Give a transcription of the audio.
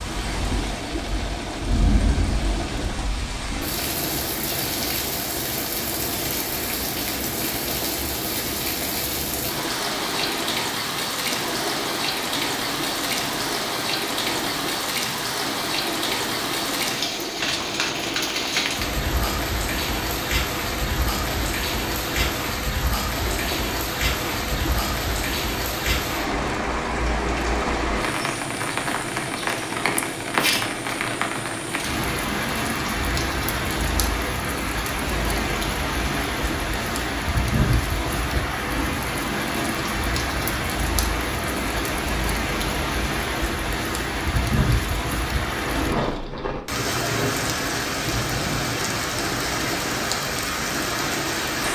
(no speech)